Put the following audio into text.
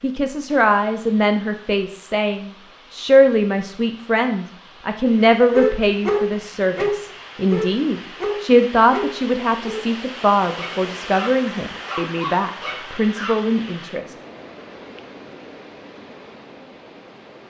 He kisses her eyes and then her face, saying, "Surely, my sweet friend, I can never repay you for this service." Indeed, she had thought that she would have to seek afar before discovering him. "Pay me back, principal and interest."